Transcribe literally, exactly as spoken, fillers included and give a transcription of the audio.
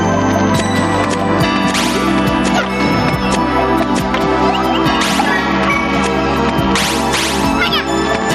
(no speech)